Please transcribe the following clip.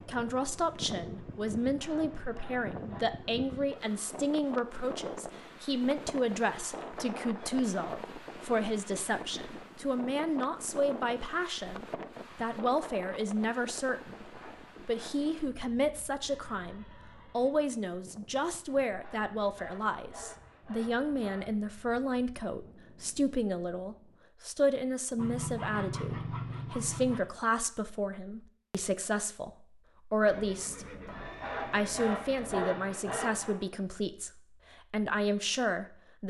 Count Rostopchin was mentally preparing the angry and stinging reproaches he meant to address to Kutuzov for his deception. To a man not swayed by passion, that welfare is never certain, but he who commits such a crime always knows just where that welfare lies. The young man in the fur-lined coat, stooping a little, stood in a submissive attitude, his finger clasped before him. Successful. Or at least, I soon fancied that my success would be complete, and I am sure